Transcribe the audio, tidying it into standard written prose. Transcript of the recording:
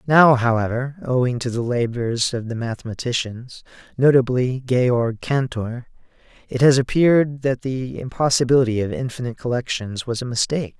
Now, however, owing to the labors of the mathematicians, notably Georg Cantor, it has appeared that the impossibility of infinite collections was a mistake.